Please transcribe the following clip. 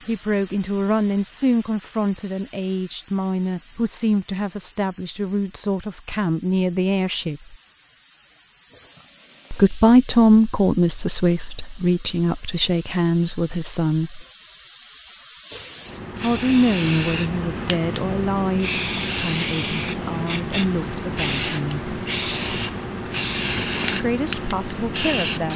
He broke into a run and soon confronted an aged miner who seemed to have established a rude sort of camp near the airship. "Goodbye, Tom," called Mr. Swift, reaching up to shake hands with his son. Hardly knowing whether he was dead or alive, Tom opened his eyes and looked about him. "Greatest possible care of them,"